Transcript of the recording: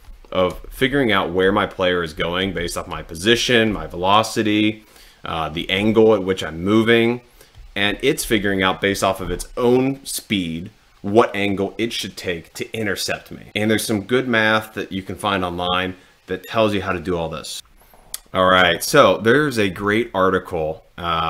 of figuring out where my player is going based off my position, my velocity, the angle at which I'm moving, and it's figuring out based off of its own speed what angle it should take to intercept me. And there's some good math that you can find online that tells you how to do all this. All right, so there's a great article